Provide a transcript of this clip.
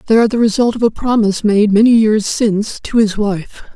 They are the result of a promise made many years since to his wife.